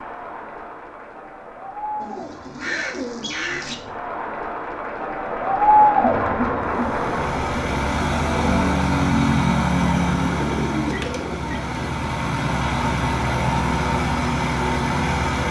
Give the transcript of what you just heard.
(no speech)